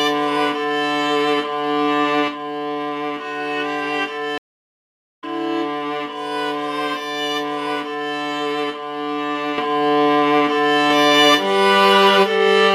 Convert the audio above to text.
(no speech)